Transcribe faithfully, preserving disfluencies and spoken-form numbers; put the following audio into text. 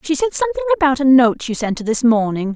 She said something about a note you sent her this morning.